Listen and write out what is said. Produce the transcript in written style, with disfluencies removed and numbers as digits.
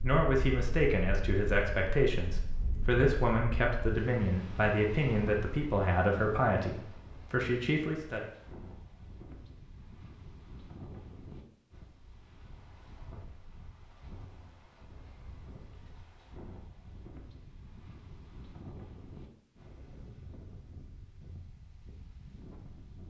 Nor was he mistaken as to his expectations; for this woman kept the dominion by the opinion that the people had of her piety; for she chiefly studied